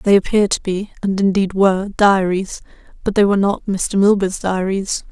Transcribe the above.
They appeared to be, and indeed were, diaries, but they were not Mr. Milburgh's diaries.